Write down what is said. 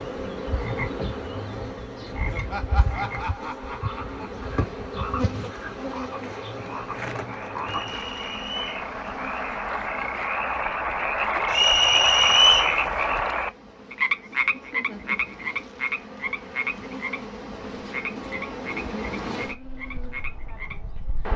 (no speech)